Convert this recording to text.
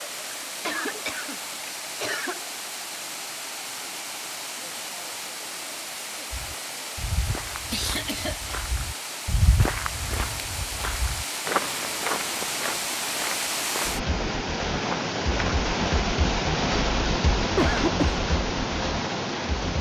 (no speech)